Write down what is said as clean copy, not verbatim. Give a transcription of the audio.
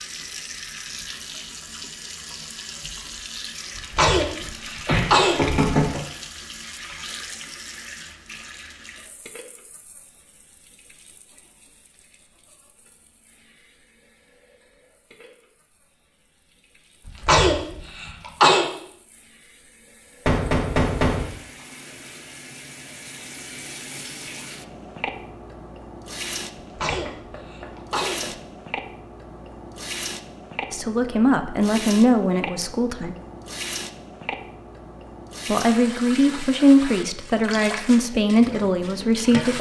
To look him up and let him know when it was school time. While every greedy, pushing priest that arrived from Spain and Italy was received with